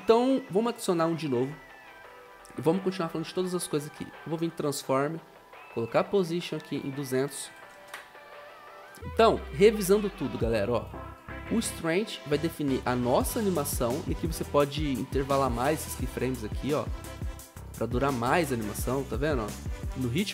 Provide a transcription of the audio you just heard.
Então, vamos adicionar um de novo. E vamos continuar falando de todas as coisas aqui. Eu vou vir em Transform, colocar a Position aqui em 200. Então, revisando tudo, galera, ó. O Strength vai definir a nossa animação. E aqui você pode intervalar mais esses keyframes aqui, ó, pra durar mais a animação, tá vendo, ó? No ritmo